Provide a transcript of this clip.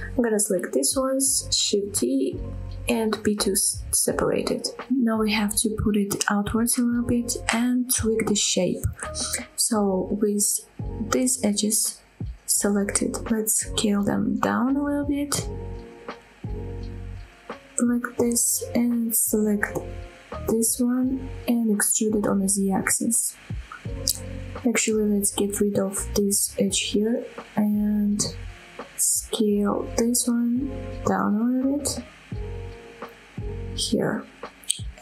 I'm gonna select this ones, Shift-T, and B2 separated. Now we have to put it outwards a little bit and tweak the shape. So with these edges selected, let's scale them down a little bit, like this, and select this one and extrude it on the Z-axis. Actually, let's get rid of this edge here and scale this one down a little bit here.